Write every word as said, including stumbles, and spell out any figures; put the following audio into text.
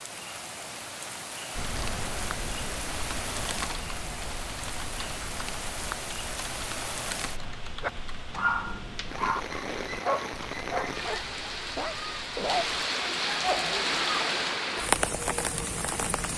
(no speech)